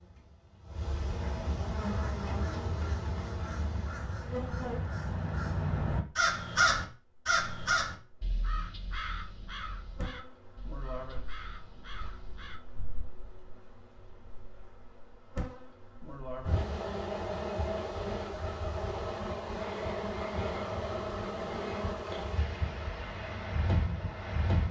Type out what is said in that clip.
More larvae. More larvae.